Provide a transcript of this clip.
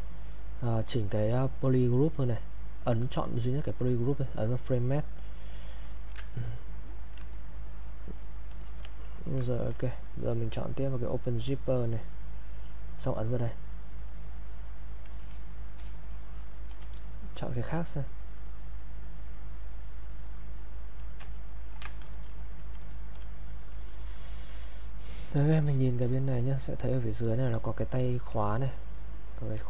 chỉnh cái polygroup thôi này, ấn chọn duy nhất cái polygroup này, ấn vào frame mask. Rồi ok, giờ mình chọn tiếp vào cái open zipper này, xong ấn vào đây, chọn cái khác xem. Đấy, mình nhìn cái bên này nhá, sẽ thấy ở phía dưới này là có cái tay khóa này, có cái